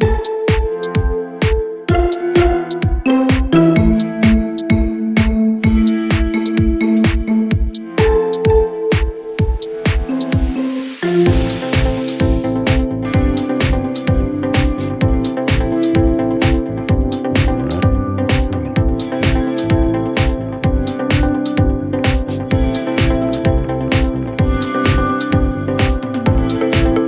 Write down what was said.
(no speech)